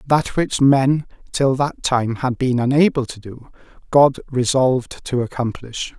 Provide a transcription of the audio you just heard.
That which men till that time had been unable to do, God resolved to accomplish.